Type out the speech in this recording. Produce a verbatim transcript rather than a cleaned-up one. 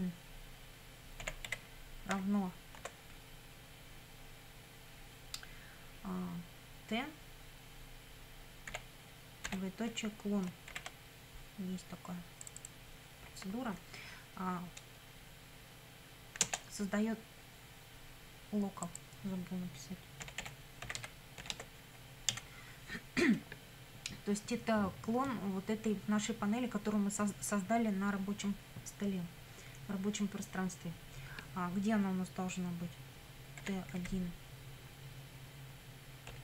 равно t двоеточие клон. Есть такая процедура. Создает local. Забыл написать. То есть это клон вот этой нашей панели, которую мы создали на рабочем столе, в рабочем пространстве. А где она у нас должна быть? тэ один.